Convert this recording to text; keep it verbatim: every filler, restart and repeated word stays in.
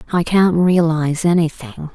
I can't realize anything.